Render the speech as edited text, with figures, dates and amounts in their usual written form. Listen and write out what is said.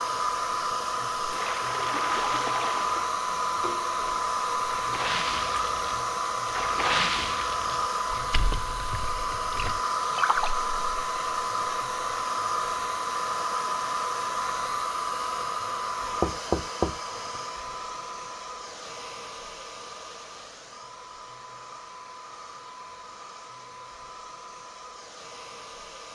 (no speech)